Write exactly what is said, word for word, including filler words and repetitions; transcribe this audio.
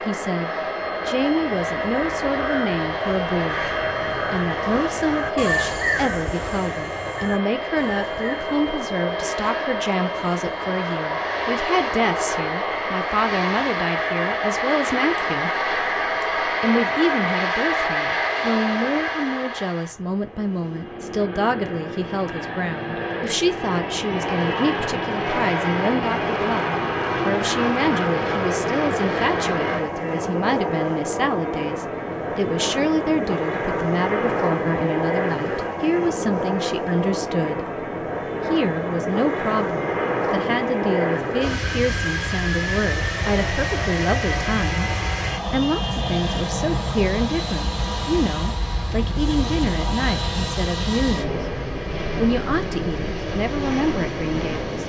he said Jamie wasn't no sort of a name for a boy, and that no son of his should ever be called her, and we'll make her enough blue plum preserve to stock her jam closet for a year. We've had deaths here. My father and mother died here, as well as Matthew. And we've even had a birth here. Growing more and more jealous moment by moment, still doggedly he held his ground. If she thought she was getting any particular prize in young Doctor Bly, or if she imagined that he was still as infatuated with her as he might have been in his salad days, it was surely their duty to put the matter before her in another light. Here was something she understood. Here was no problem that had to deal with big, piercing-sounding words. I had a perfectly lovely time, and lots of things were so queer and different. You know, like eating dinner at night instead of nooners, when you ought to eat it. Never remember at Green Gables.